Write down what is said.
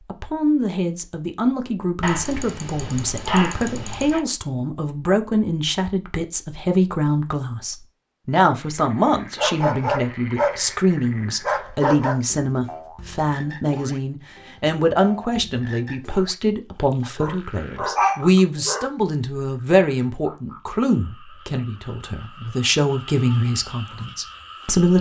Upon the heads of the unlucky group in the centre of the ballroom set came a perfect hailstorm of broken and shattered bits of heavy ground glass. Now for some months she had been connected with Screenings, a leading cinema fan magazine, and would unquestionably be posted upon the photo players. "We've stumbled into a very important clue," Kennedy told her, with a show of giving Ray's confidence.